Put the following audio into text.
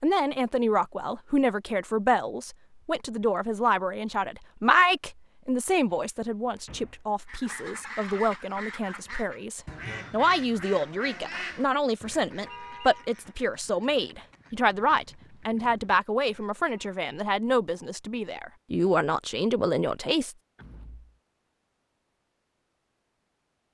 And then Anthony Rockwell, who never cared for bells, went to the door of his library and shouted, "Mike!" in the same voice that had once chipped off pieces of the welkin on the Kansas prairies. Now I use the old Eureka, not only for sentiment, but it's the purest so made. He tried the right, and had to back away from a furniture van that had no business to be there. You are not changeable in your taste.